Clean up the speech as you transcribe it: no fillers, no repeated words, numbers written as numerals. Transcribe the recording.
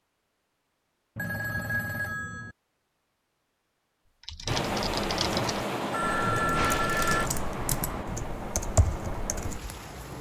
(no speech)